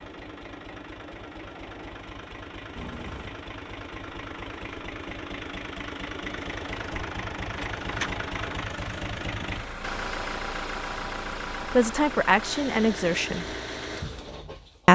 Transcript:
There's a time for action and exertion.